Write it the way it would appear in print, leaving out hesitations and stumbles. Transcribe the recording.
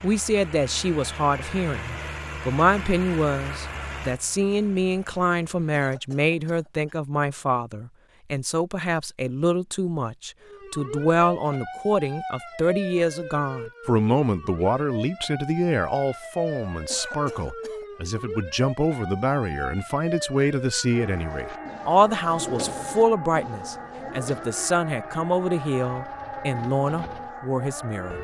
We said that she was hard of hearing, but my opinion was that seeing me inclined for marriage made her think of my father, and so perhaps a little too much, to dwell on the courting of 30 years agone. For a moment, the water leaps into the air, all foam and sparkle, as if it would jump over the barrier and find its way to the sea at any rate. All the house was full of brightness, as if the sun had come over the hill, and Lorna wore his mirror.